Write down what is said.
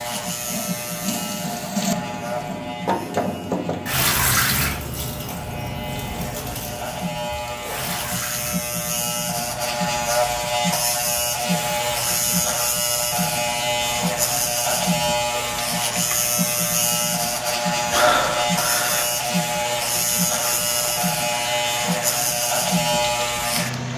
(no speech)